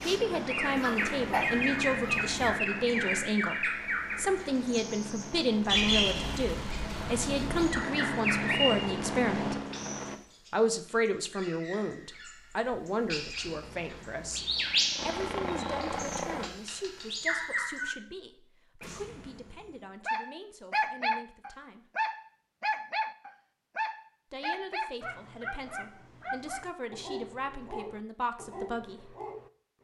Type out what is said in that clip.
Davy had to climb on the table and reach over to the shelf at a dangerous angle, something he had been forbidden by Marilla to do, as he had come to grief once before in the experiment. I was afraid it was from your wound. I don't wonder that you are faint, Chris. Everything was done to return, and the soup was just what soup should be. It couldn't be depended on to remain so for any length of time. Diana the Faithful had a pencil and discovered a sheet of wrapping paper in the box of the buggy.